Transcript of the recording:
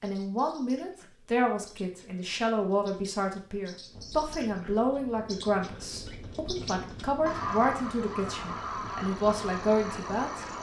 and in 1 minute there was Kit in the shallow water beside the pier, puffing and blowing like a grampus. Opened like a cupboard right into the kitchen, and it was like going to bed